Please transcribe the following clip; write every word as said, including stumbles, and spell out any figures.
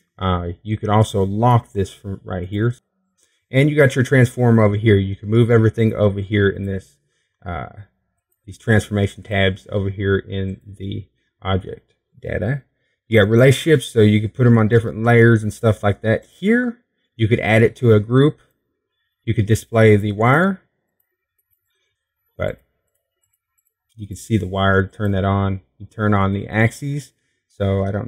Uh, you could also lock this from right here. And you got your transform over here. You can move everything over here in this uh, these transformation tabs over here in the object data. You got relationships, so you can put them on different layers and stuff like that. Here, you could add it to a group. You could display the wire, but you can see the wire. Turn that on. You turn on the axes. So I don't